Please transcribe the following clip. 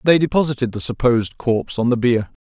They deposited the supposed corpse on the bier.